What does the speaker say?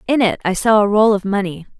In it, I saw a roll of money.